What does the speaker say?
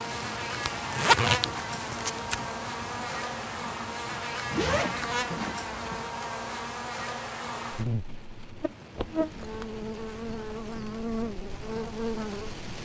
(no speech)